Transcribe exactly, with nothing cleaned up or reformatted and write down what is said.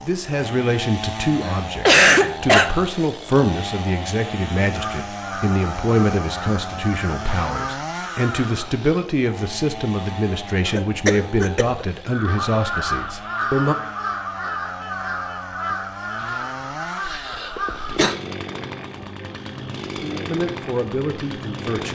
This has relation to two objects, to the personal firmness of the executive magistrate in the employment of his constitutional powers, and to the stability of the system of administration which may have been adopted under his auspices. For ability and virtue.